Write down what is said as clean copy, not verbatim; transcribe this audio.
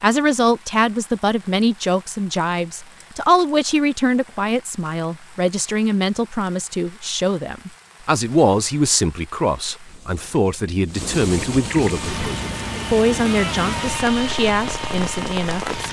As a result, Tad was the butt of many jokes and jibes, to all of which he returned a quiet smile, registering a mental promise to show them. As it was, he was simply cross, and thought that he had determined to withdraw the proposal. "Boys on their jaunt this summer?" she asked, innocently enough.